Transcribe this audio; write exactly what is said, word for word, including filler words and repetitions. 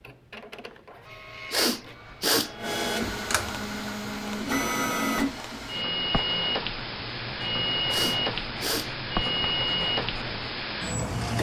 (no speech)